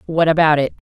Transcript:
What about it?